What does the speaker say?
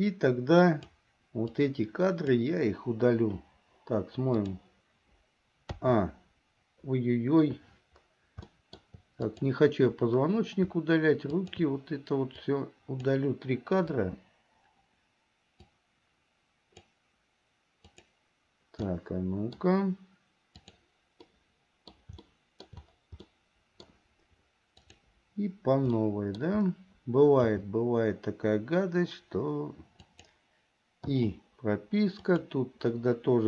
И тогда вот эти кадры я их удалю. Так, смотрим. Ой-ой-ой. Так, не хочу я позвоночник удалять, руки, вот это вот все удалю. 3 кадра. Так, а ну-ка. И по новой, да? Бывает такая гадость, что и прописка тут тогда тоже